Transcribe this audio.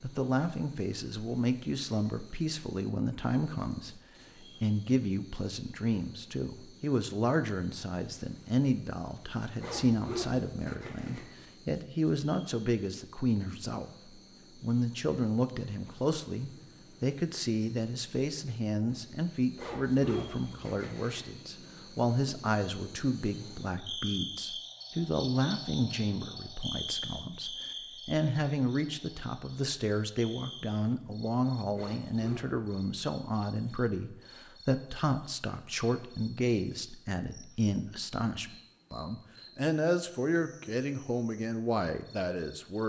that the laughing faces will make you slumber peacefully when the time comes, and give you pleasant dreams, too. He was larger in size than any doll Tot had seen outside of Merryland, yet he was not so big as the Queen herself. When the children looked at him closely, they could see that his face and hands and feet were knitted from colored worsteds, while his eyes were 2 big black beads. "To the laughing chamber," replied Scollops, and having reached the top of the stairs, they walked down a long hallway and entered a room so odd and pretty that Tot stopped short and gazed at it in astonishment. "And as for your getting home again, why, that is worse